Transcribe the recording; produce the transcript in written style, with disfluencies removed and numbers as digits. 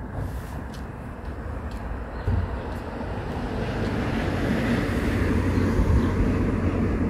(no speech)